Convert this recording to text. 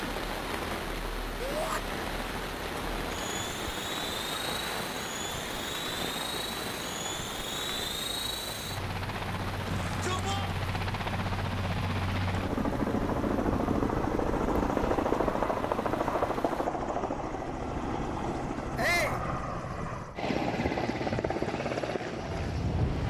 (no speech)